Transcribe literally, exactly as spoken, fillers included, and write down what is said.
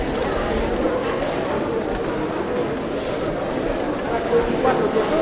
(no speech)